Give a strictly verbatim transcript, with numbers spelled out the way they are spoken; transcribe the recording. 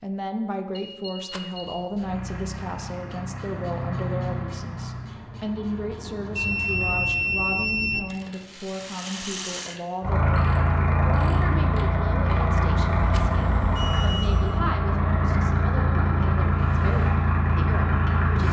And then, by great force, they held all the knights of this castle against their will under their obeisance, and in great service and truage, robbing and killing the poor common people of all their own property. Water may be low in station on the scale, but may be high with reference to some other property that rates very high.